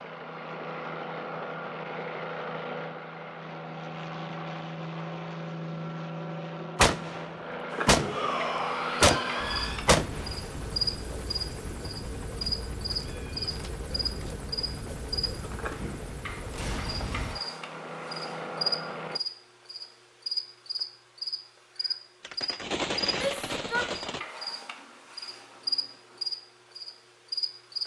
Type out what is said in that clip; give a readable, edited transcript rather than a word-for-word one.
(no speech)